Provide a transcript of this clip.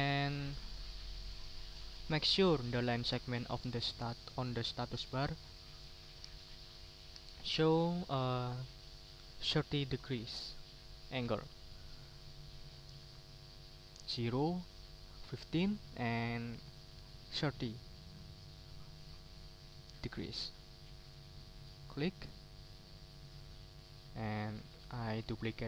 and make sure the line segment of the status bar show 30 degrees angle, 0, 15 and 30 degrees. Click and I duplicate